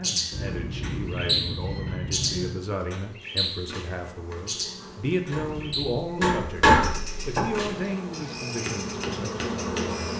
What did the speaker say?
Energy riding with all the majesty of the Tsarina, Empress of half the world, be it known to all subjects that we ordain these conditions